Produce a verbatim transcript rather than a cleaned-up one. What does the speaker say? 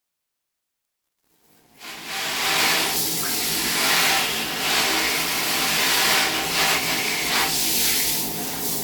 (no speech)